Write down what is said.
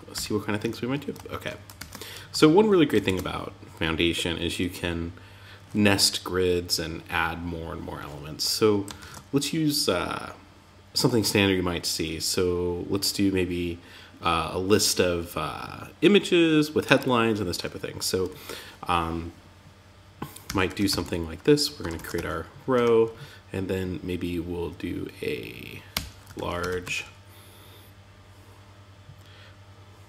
Let's see what kind of things we might do. Okay. So one really great thing about Foundation is you can nest grids and add more and more elements. So let's use something standard you might see. So let's do maybe a list of images with headlines and this type of thing. So might do something like this. We're going to create our row, and then maybe we'll do a large